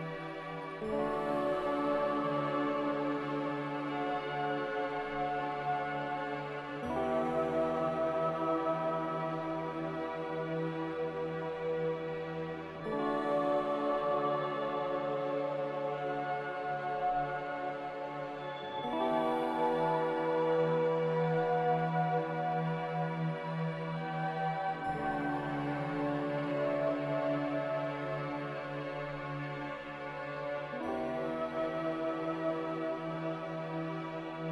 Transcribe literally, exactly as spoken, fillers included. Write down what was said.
(no speech)